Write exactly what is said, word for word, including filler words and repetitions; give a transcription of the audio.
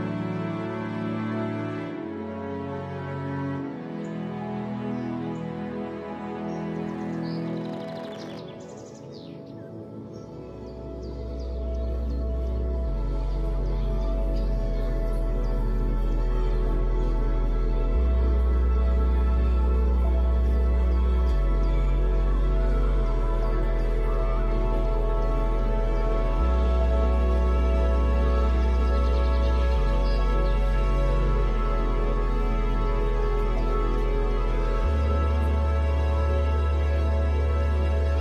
(no speech)